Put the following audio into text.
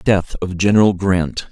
Death of General Grant.